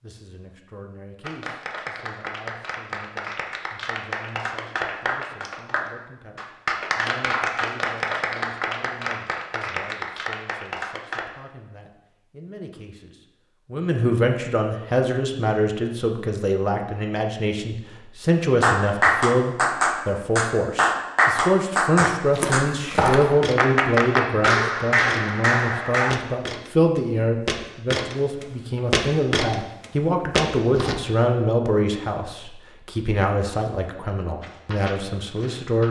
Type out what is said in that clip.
This is an extraordinary case. In many cases, women who ventured on hazardous matters did so because they lacked an imagination sensuous enough to feel their full force. The scorched furnished rustling shriveled every blade of grass, dust, and the moan of starving stock filled the air. Vegetables became a thing of the past. He walked about the woods that surrounded Melbury's house, keeping out of sight like a criminal, and that of some solicitor